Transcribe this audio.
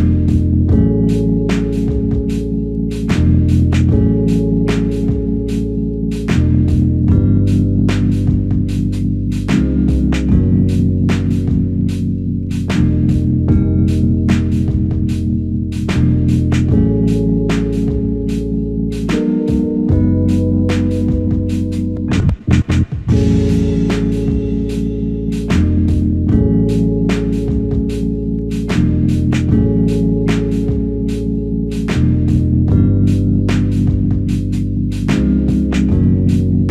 (no speech)